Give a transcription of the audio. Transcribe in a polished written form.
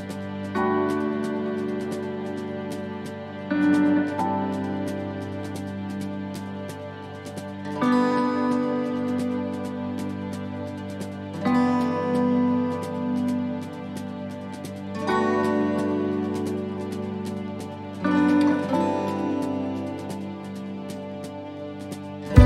(no speech)